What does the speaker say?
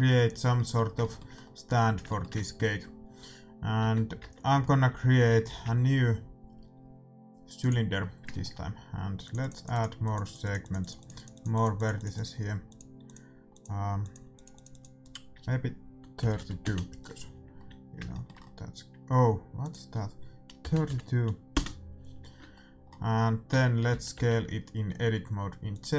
create some sort of stand for this cake. And I'm gonna create a new cylinder this time. And let's add more segments, more vertices here. Maybe 32, because you know that's, oh, what's that? 32. And then let's scale it in edit mode in Z.